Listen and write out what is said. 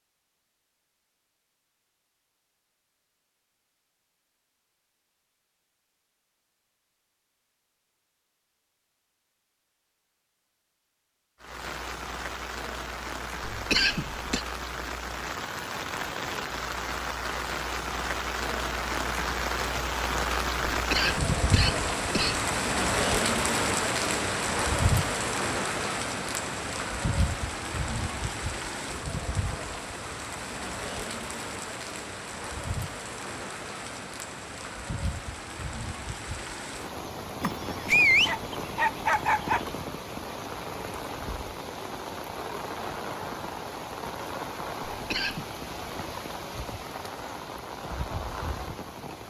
(no speech)